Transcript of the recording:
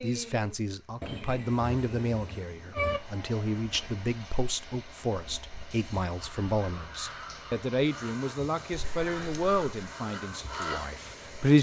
These fancies occupied the mind of the mail carrier until he reached the big post oak forest, 8 miles from Bulliners. That Adrian was the luckiest fellow in the world in finding such a wife.